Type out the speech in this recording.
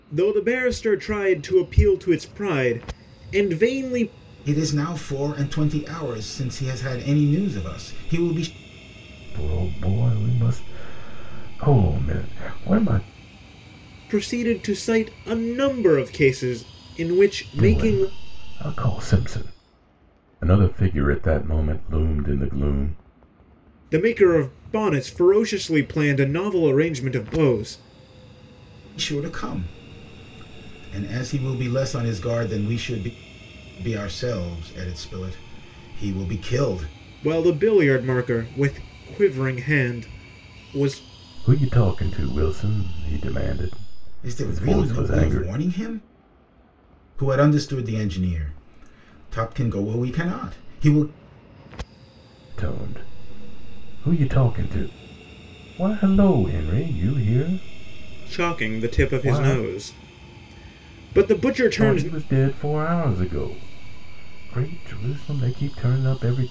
though the barrister tried to appeal to its pride, and vainly... It is now 4:20 hours since he has had any news of us. He will be... Oh boy, we must... Hold on a minute. What am I... Proceeded to cite a number of cases in which making... I'll call Simpson. Another figure at that moment loomed in the gloom. The maker of bonnets ferociously planned a novel arrangement of bows. Sure to come. And as he will be less on his guard than we should be ourselves, added Spilett, he will be killed. While the billiard marker, with quivering hand, was... Who you talking to, Wilson? He demanded. Is there really no way of warning him? Who had understood the engineer. Top can go where we cannot. He will... Toned. Who you talking to? Why, hello, Henry. You here? Chalking the tip of his nose. But the butcher turned... He was dead 4 hours ago. Great Jerusalem, they keep turning up every